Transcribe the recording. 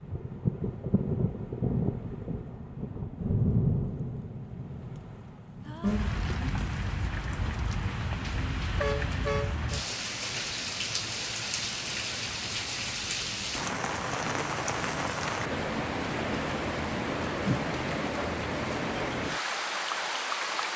(no speech)